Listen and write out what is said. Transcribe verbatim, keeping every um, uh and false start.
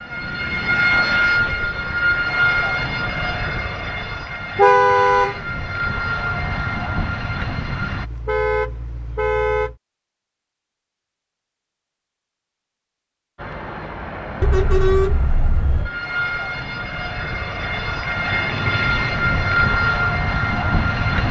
(no speech)